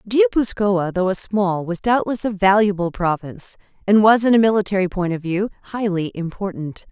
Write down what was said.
Guipúzcoa, though a small, was doubtless a valuable province, and was in a military point of view highly important.